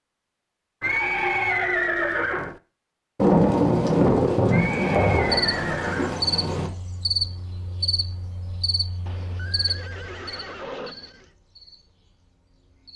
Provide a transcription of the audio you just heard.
(no speech)